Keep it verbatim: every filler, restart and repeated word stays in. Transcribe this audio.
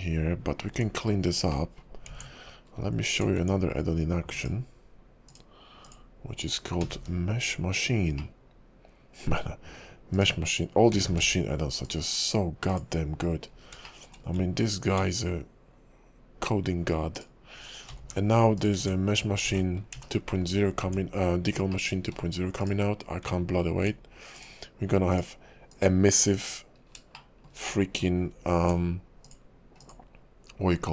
here, but we can clean this up. Let me show you another add-on in action, which is called Mesh Machine. Man, Mesh Machine, all these machine add-ons are just so goddamn good. I mean, this guy is a coding god. And now there's a Mesh Machine two point oh coming, uh, Decal Machine two point oh coming out. I can't bloody wait. We're gonna have emissive freaking, um, what do you call